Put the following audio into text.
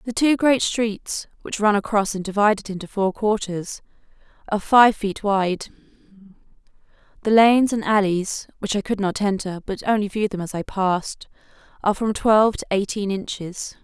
The two great streets, which run across and divide it into 4 quarters, are 5 feet wide. The lanes and alleys, which I could not enter but only viewed them as I passed, are from 12 to 18 inches.